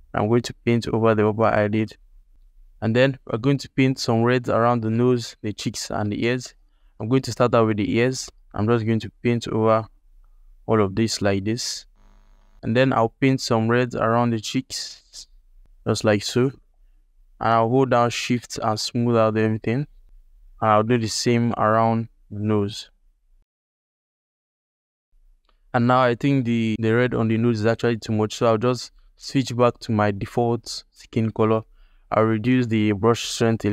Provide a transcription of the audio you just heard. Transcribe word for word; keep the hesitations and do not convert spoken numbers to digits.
I'm going to paint over the upper eyelid. And then we're going to paint some reds around the nose, the cheeks, and the ears. I'm going to start out with the ears. I'm just going to paint over all of this like this. And then I'll paint some reds around the cheeks, just like so. And I'll hold down shift and smooth out everything. And I'll do the same around the nose. And now I think the, the red on the nose is actually too much, so I'll just switch back to my default skin color. I'll reduce the brush strength a